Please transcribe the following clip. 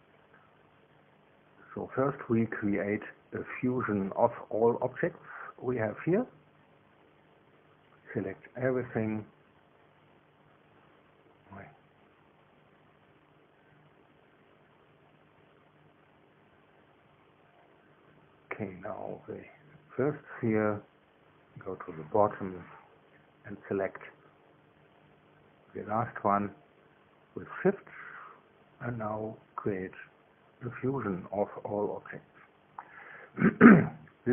So first we create a fusion of all objects we have here. Select everything. Okay, now the first sphere, go to the bottom and select the last one with Shift, and now create the fusion of all objects.